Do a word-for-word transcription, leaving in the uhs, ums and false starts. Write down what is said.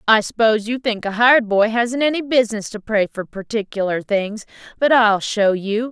I suppose you think a hired boy hasn't any business to pray for particular things, but I'll show you.